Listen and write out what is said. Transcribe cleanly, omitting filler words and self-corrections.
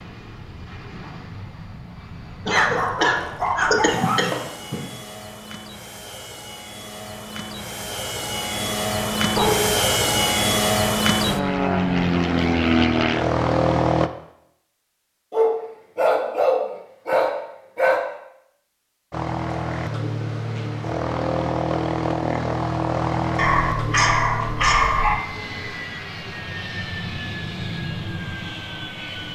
(no speech)